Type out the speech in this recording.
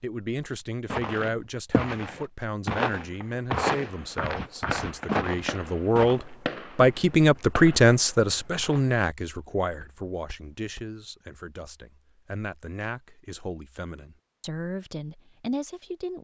It would be interesting to figure out just how many foot-pounds of energy men have saved themselves since the creation of the world by keeping up the pretense that a special knack is required for washing dishes and for dusting, and that the knack is wholly feminine. Served, and as if you didn't